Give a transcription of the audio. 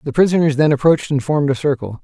The prisoners then approached and formed a circle.